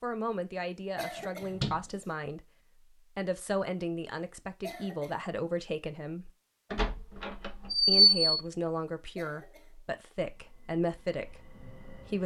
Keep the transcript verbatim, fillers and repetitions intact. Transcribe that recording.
For a moment, the idea of struggling crossed his mind, and of so ending the unexpected evil that had overtaken him. He inhaled was no longer pure, but thick and mephitic.